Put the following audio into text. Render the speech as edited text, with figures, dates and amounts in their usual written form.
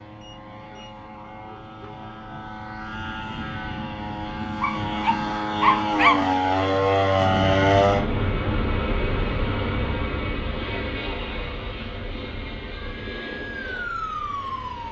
(no speech)